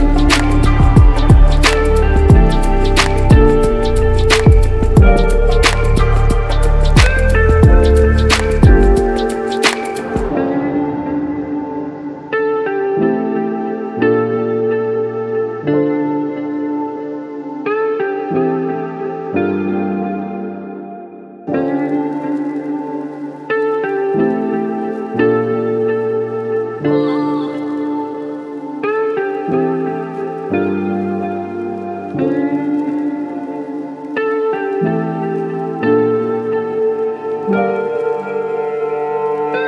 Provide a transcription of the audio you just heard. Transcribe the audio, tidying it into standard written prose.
(no speech)